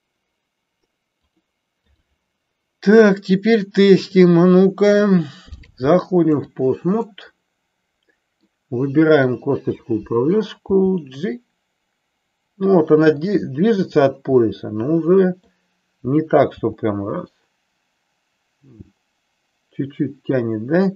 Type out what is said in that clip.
Так, теперь тестим. Ну-ка, заходим в PostMod. Выбираем косточку управлеску G. Ну, вот она движется от пояса, но уже не так, что прям раз. Чуть-чуть тянет, да?